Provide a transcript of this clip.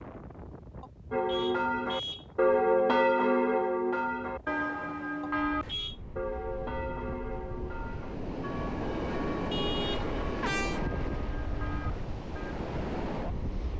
(no speech)